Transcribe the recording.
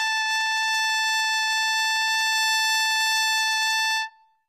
(no speech)